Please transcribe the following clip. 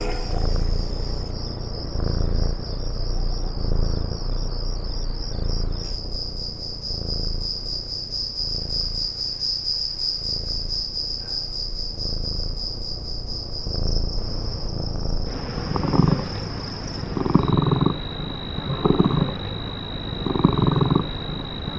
(no speech)